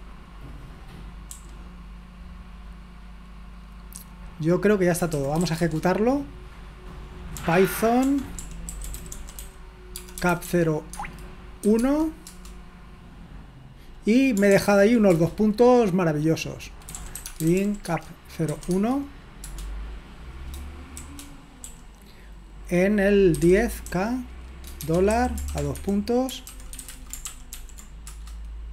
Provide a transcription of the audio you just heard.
Yo creo que ya está todo. Vamos a ejecutarlo. Python cap01 y me he dejado ahí unos 2 puntos maravillosos. Bin cap01 en el 10k dólar a 2 puntos.